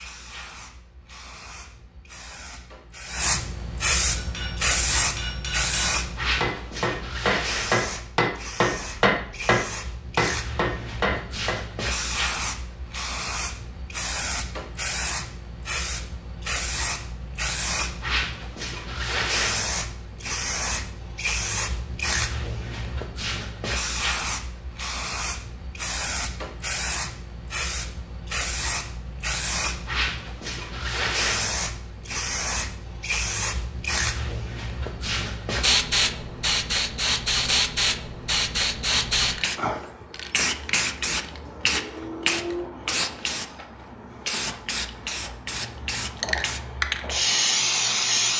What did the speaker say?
(no speech)